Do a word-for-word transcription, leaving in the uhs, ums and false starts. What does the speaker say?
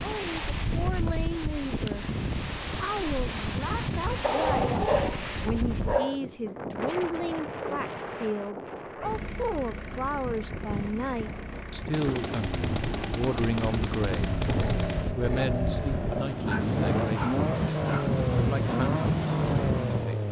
Oh, the poor lame weaver! How will he laugh outright when he sees his dwindling flax field all full of flowers by night. Still country, bordering on the grave, where men sleep nightly with their great hearts, but like phantoms in the moonlit